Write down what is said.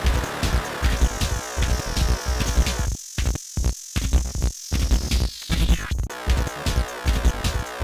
(no speech)